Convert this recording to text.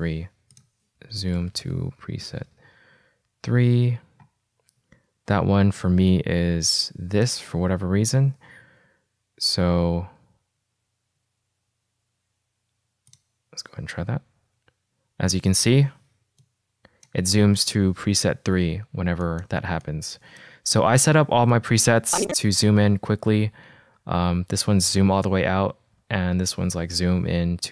3. Zoom to preset 3. That one for me is this for whatever reason. So let's go ahead and try that. As you can see, it zooms to preset 3 whenever that happens. So I set up all my presets to zoom in quickly. This one's zoom all the way out, and this one's like zoom in